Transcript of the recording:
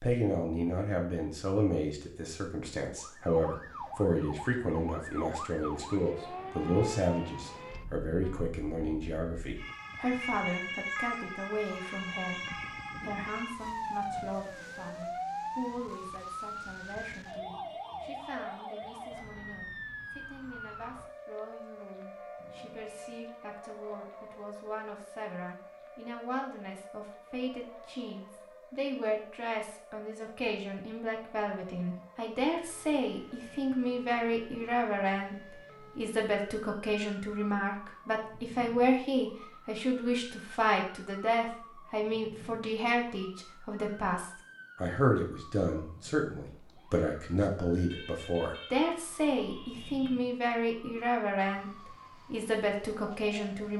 Paganel need not have been so amazed at this circumstance, however, for it is frequent enough in Australian schools. The little savages are very quick in learning geography. Her father had kept it away from her. Her handsome, much loved father, who always had such an aversion to it. She found the Mrs. Molyneux sitting in a vast drawing-room. She perceived afterward it was one of several, in a wilderness of faded chintz. They were dressed on this occasion in black velveteen. I dare say you think me very irreverent, Isabel took occasion to remark, but if I were he, I should wish to fight to the death, I mean for the heritage of the past. I heard it was done, certainly, but I could not believe it before. Dare say you think me very irreverent, Isabel took occasion to remark.